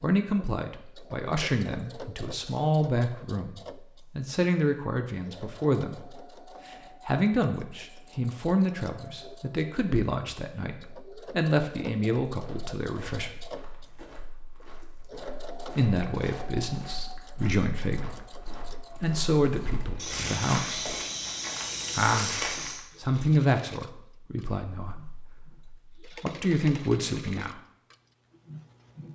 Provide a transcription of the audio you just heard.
Barney complied by ushering them into a small back room and setting the required viands before them, having done which he informed the travelers that they could be lodged that night, and left the amiable couple to their refreshment. "In that way of business," rejoined Fagin, "and so are the people of the house." "Ah, something of that sort," replied Noah. "What do you think would suit me now?"